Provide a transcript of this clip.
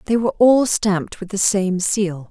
They were all stamped with the same seal.